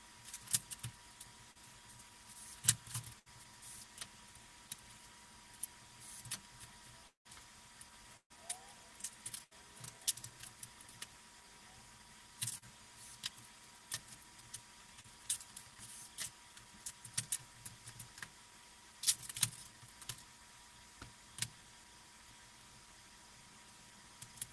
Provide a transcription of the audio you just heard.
(no speech)